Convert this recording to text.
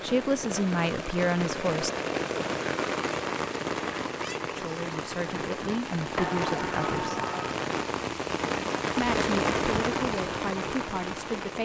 Shapeless as he might appear on his horse, shoulders of Sergeant Whitley and the figures of the others. Matching the political Whig Party Tea Party stood the